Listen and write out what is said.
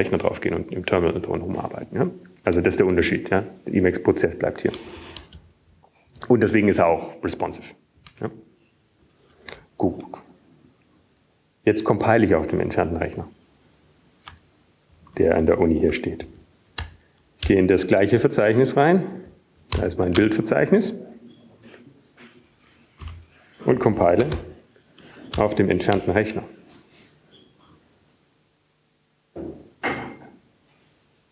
Rechner draufgehen und im Terminal drin rumarbeiten. Ja? Also das ist der Unterschied. Ja? Der Emacs-Prozess bleibt hier. Und deswegen ist er auch responsive. Ja? Gut. Jetzt compile ich auf dem entfernten Rechner, der an der Uni hier steht. Ich gehe in das gleiche Verzeichnis rein. Da ist mein Bildverzeichnis. Und compile auf dem entfernten Rechner.